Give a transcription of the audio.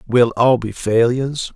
We'll all be failures.